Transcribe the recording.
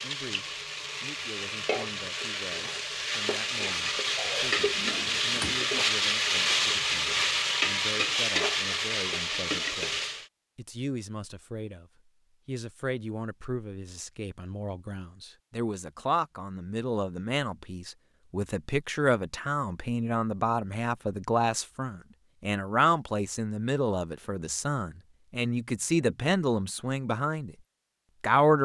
In brief, Mutya was informed that he was, from that moment, prisoner, and that he would be driven at once to the king, and there set up in a very unpleasant place. It's you he's most afraid of. He is afraid you won't approve of his escape on moral grounds. There was a clock on the middle of the mantelpiece, with a picture of a town painted on the bottom half of the glass front, and a round place in the middle of it for the sun, and you could see the pendulum swing behind it. Goward